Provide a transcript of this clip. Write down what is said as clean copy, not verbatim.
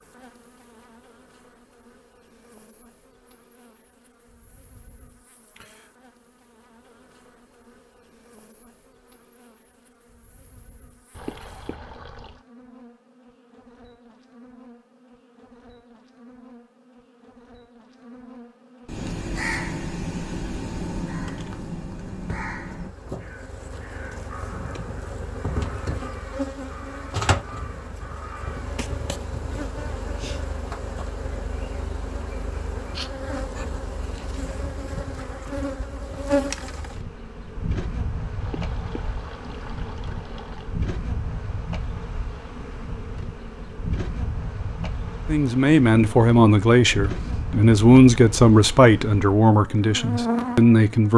Things may mend for him on the glacier, and his wounds get some respite under warmer conditions. Then they convert